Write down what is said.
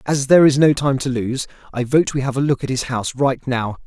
As there is no time to lose, I vote we have a look at his house right now.